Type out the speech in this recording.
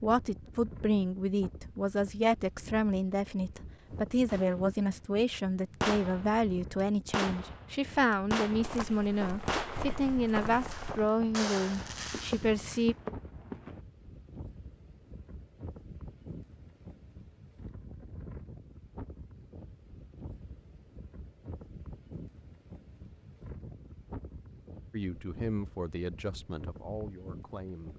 What it would bring with it was as yet extremely indefinite, but Isabel was in a situation that gave a value to any change. She found Mrs. Molyneux sitting in a vast drawing room. She perceived you to him for the adjustment of all your claims.